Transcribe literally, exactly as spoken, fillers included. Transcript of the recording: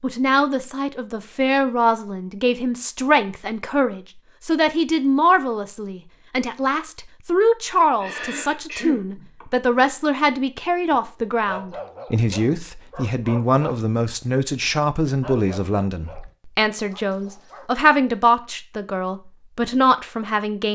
But now the sight of the fair Rosalind gave him strength and courage, so that he did marvellously, and at last threw Charles to such a tune that the wrestler had to be carried off the ground. In his youth, he had been one of the most noted sharpers and bullies of London, answered Jones, of having debauched the girl, but not from having gained